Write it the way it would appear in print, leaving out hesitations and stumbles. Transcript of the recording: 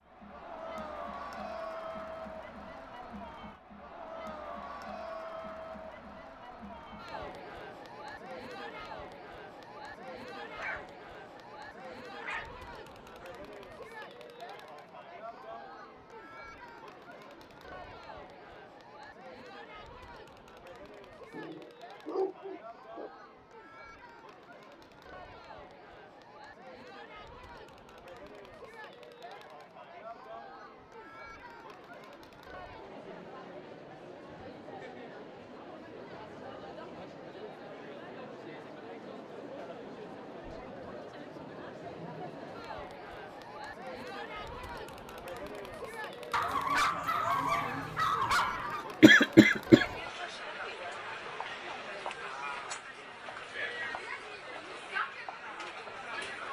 (no speech)